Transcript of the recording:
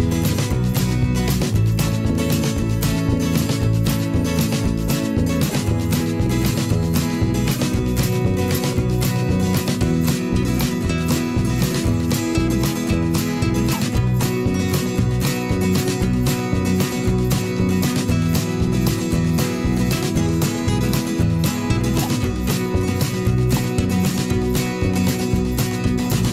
(no speech)